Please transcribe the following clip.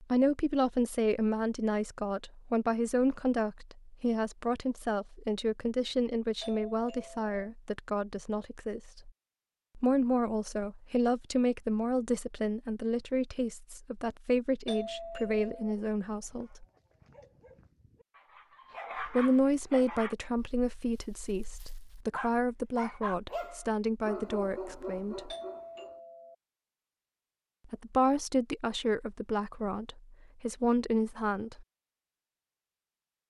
I know people often say a man denies God when by his own conduct he has brought himself into a condition in which he may well desire that God does not exist. More and more also, he loved to make the moral discipline and the literary tastes of that favourite age prevail in his own household. When the noise made by the trampling of feet had ceased, the crier of the black rod, standing by the door, exclaimed. At the bar stood the usher of the black rod, his wand in his hand.